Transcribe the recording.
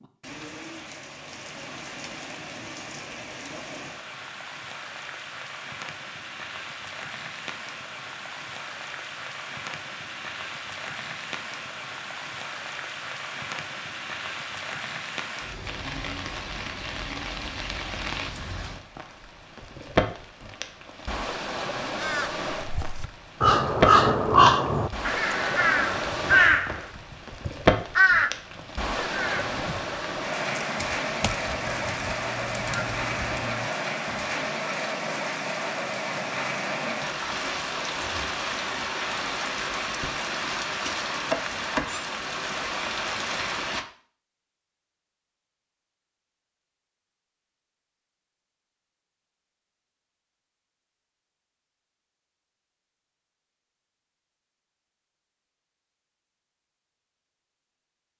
(no speech)